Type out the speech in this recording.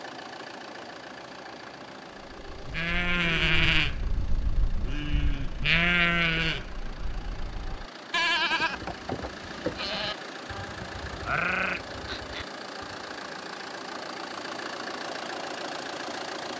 (no speech)